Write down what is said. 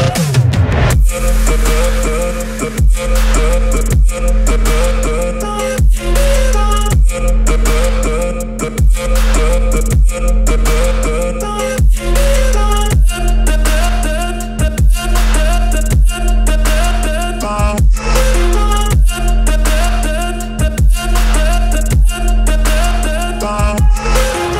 (no speech)